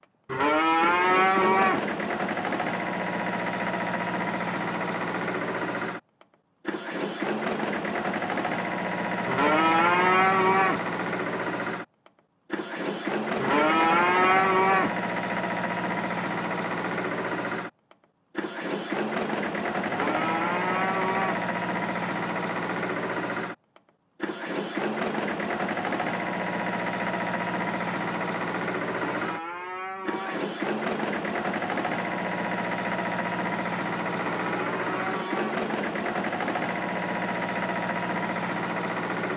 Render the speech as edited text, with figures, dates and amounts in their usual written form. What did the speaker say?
(no speech)